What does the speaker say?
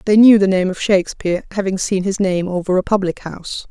They knew the name of Shakespeare, having seen his name over a public house.